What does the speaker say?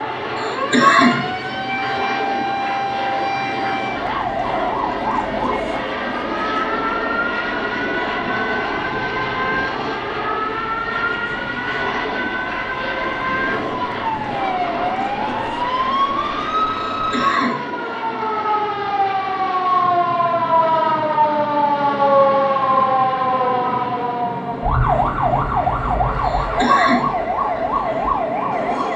(no speech)